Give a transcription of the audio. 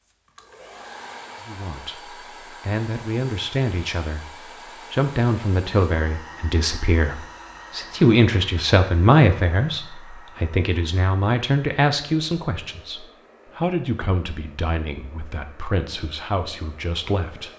You want, and that we understand each other. Jump down from the Tilbury and disappear. Since you interest yourself in my affairs, I think it is now my turn to ask you some questions. How did you come to be dining with that prince whose house you have just left?